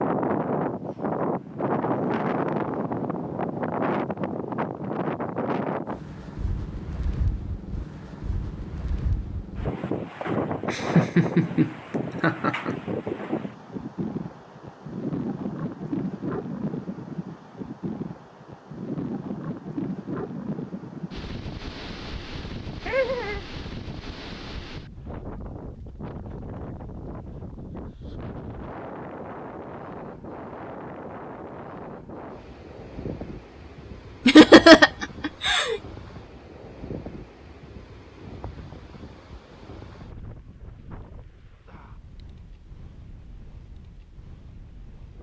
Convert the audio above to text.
(no speech)